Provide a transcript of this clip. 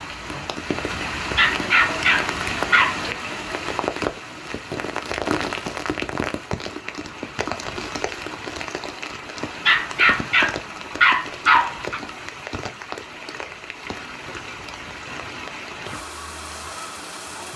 (no speech)